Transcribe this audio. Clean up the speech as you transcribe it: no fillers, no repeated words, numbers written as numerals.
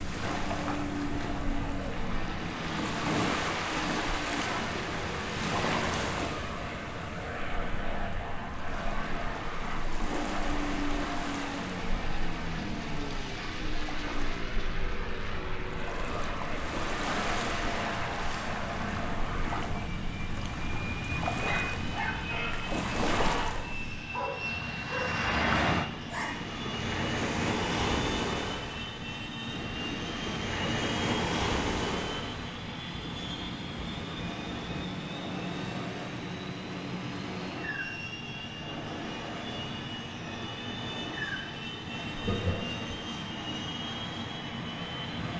(no speech)